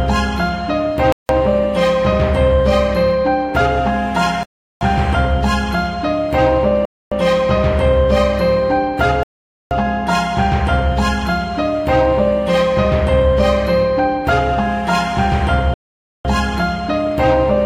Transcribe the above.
(no speech)